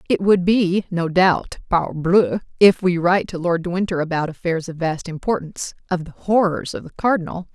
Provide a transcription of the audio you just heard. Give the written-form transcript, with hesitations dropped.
It would be, no doubt, parbleu, if we write to Lord de Winter about affairs of vast importance, of the horrors of the cardinal,